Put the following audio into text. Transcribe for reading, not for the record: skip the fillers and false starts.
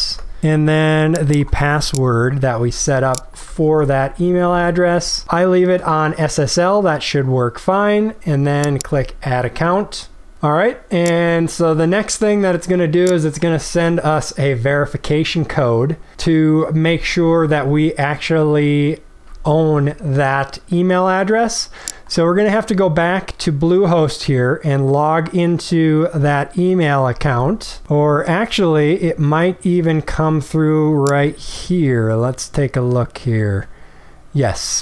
and then the password that we set up for that email address. I leave it on SSL, that should work fine, and then click add account. All right, and so the next thing that it's gonna do is it's gonna send us a verification code to make sure that we actually own that email address. So we're gonna have to go back to Bluehost here and log into that email account, or actually it might even come through right here. Let's take a look here. Yes,